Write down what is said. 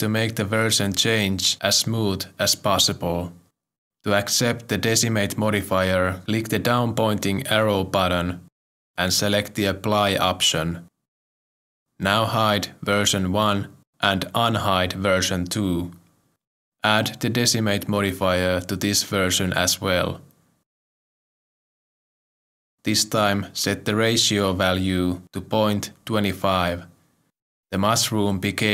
to make the version change as smooth as possible. To accept the decimate modifier, click the down pointing arrow button and select the Apply option. Now hide version 1 and unhide version 2. Add the decimate modifier to this version as well. This time set the ratio value to 0.25. The mushroom became